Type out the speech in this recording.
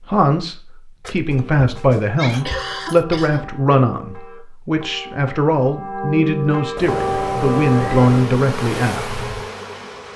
Hans, keeping fast by the helm, let the raft run on, which, after all, needed no steering, the wind blowing directly aft.